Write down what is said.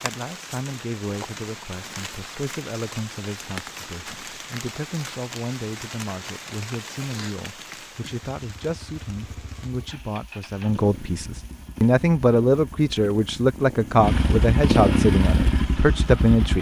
At last Simon gave way to the request and persuasive eloquence of his housekeeper, and betook himself one day to the market, where he had seen a mule, which he thought would just suit him, and which he bought for 7 gold pieces. Nothing but a little creature which looked like a cock, with a hedgehog sitting on it, perched up in a tree.